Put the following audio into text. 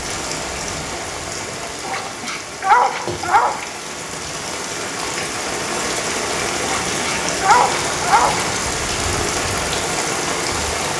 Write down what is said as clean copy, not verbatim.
(no speech)